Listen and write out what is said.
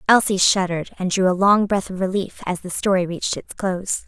Elsie shuddered and drew a long breath of relief as the story reached its close.